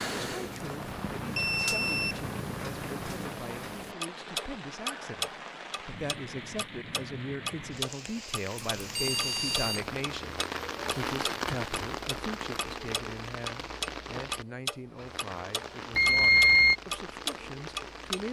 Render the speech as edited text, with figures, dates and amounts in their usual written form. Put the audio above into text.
very true that each skeleton achievement has been attended by an equally stupendous accident, but that is accepted as a mere incidental detail by the faithful Teutonic nation, which is temporary. The two-chip was taken in hand, and in 1905 it was launched for subscriptions to